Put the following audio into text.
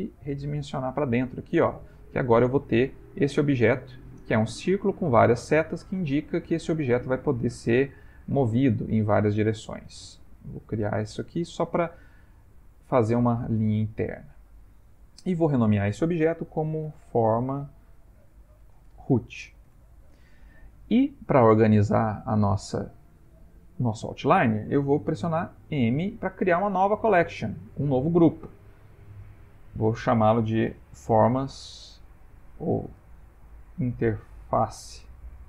redimensionar para dentro aqui, ó, que agora eu vou ter esse objeto, que é um círculo com várias setas, que indica que esse objeto vai poder ser movido em várias direções. Vou criar isso aqui só para fazer uma linha interna. E vou renomear esse objeto como forma root. E para organizar a nosso outliner, eu vou pressionar M para criar uma nova collection, um novo grupo. Vou chamá-lo de formas ou interface